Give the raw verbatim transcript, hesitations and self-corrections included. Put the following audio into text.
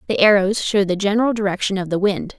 The arrows show the general direction of the wind.